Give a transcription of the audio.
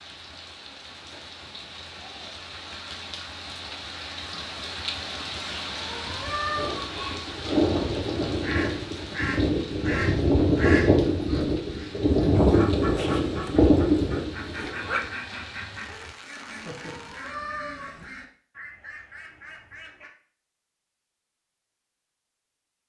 (no speech)